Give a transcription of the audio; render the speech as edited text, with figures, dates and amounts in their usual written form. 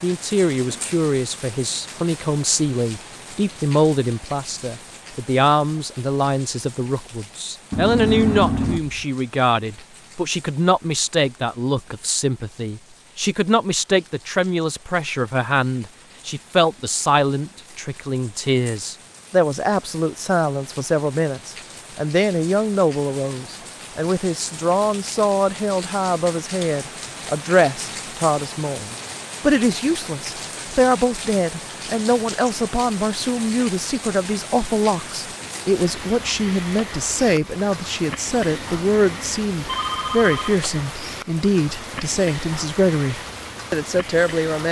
The interior was curious for his honeycomb ceiling, deeply moulded in plaster, with the arms and alliances of the Rookwoods. Eleanor knew not whom she regarded, but she could not mistake that look of sympathy. She could not mistake the tremulous pressure of her hand. She felt the silent, trickling tears. There was absolute silence for several minutes, and then a young noble arose, and with his drawn sword held high above his head, addressed Tardis Moore. "But it is useless. They are both dead, and no one else upon Barsoom knew the secret of these awful locks." It was what she had meant to say, but now that she had said it, the words seemed very fearsome, indeed, to say to Mrs. Gregory. It's so terribly romantic.